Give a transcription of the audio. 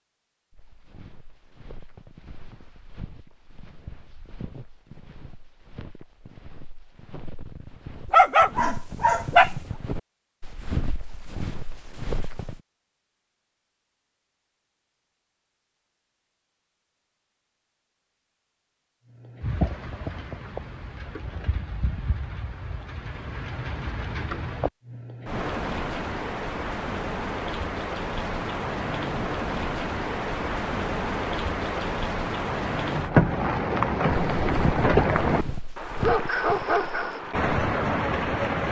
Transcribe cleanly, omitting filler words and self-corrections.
(no speech)